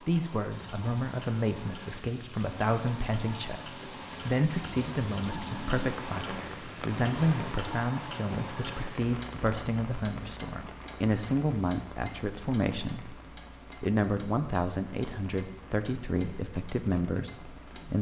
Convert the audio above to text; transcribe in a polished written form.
These words a murmur of amazement escaped from 1,000 panting chests. Then succeeded a moment of perfect silence, resembling the profound stillness which precedes the bursting of the thunderstorm. In a single month after its formation, it numbered 1,833 effective members, and